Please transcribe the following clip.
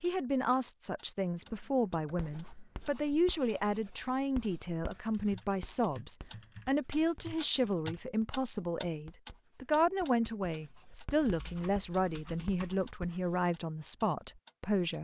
He had been asked such things before by women, but they usually added trying detail accompanied by sobs, and appealed to his chivalry for impossible aid. The gardener went away, still looking less ruddy than he had looked when he arrived on the spot. Posure.